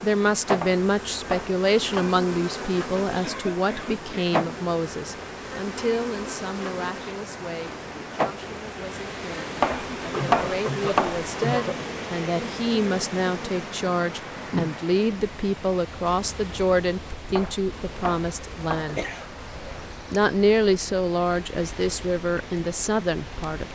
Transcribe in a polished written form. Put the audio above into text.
There must have been much speculation among these people as to what became of Moses, until in some miraculous way Joshua was informed that their great leader was dead, and that he must now take charge and lead the people across the Jordan into the Promised Land, not nearly so large as this river in the southern part of